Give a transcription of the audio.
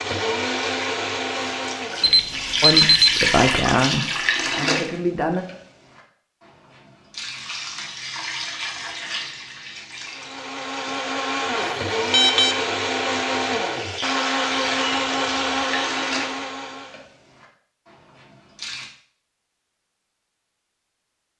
Und das reicht ja. And it can be done.